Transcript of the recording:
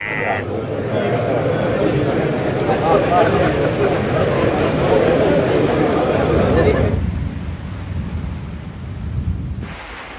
(no speech)